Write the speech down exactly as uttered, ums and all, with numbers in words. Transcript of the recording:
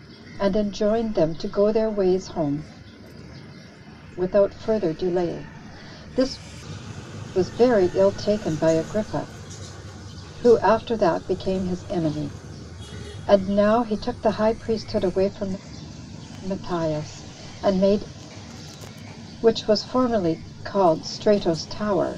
and enjoined them to go their ways home without further delay. This was very ill taken by Agrippa, who after that became his enemy. And now he took the high priesthood away from Matthias, and made, which was formerly called Strato's Tower,